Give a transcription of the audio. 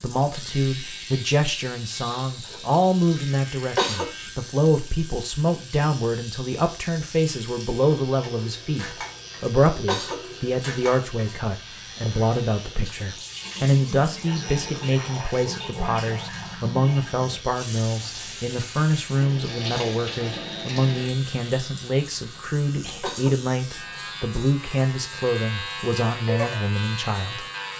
The multitude, the gesture and song, all moved in that direction. The flow of people smote downward until the upturned faces were below the level of his feet. Abruptly, the edge of the archway cut and blotted out the picture. And in the dusty, biscuit-making place of the potters, among the felspar mills, in the furnace rooms of the metal workers, among the incandescent lakes of crude Edomite, the blue canvas clothing was on man, woman, and child.